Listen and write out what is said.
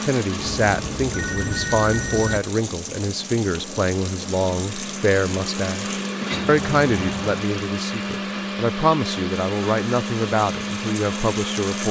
Kennedy sat thinking, with his fine forehead wrinkled and his fingers playing with his long, fair mustache. "It's very kind of you to let me into this secret, but I promise you that I will write nothing about it until you have published your report.